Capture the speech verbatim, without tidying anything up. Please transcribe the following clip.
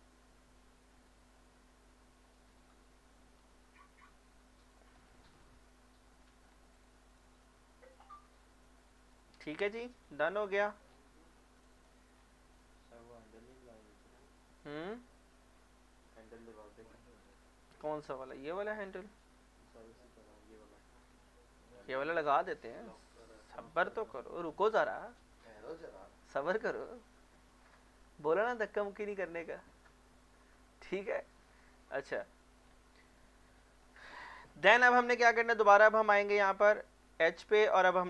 ठीक है जी, डन हो गया। हम्म कौन सा वाला? ये वाला हैंडल, ये वाला लगा देते हैं। सब्र तो करो, रुको जरा, सब्र करो, बोला ना धक्का मुक्की नहीं करने का, ठीक है। अच्छा देन अब हमने क्या करना, दोबारा अब हम आएंगे यहाँ पर एच पे और अब हम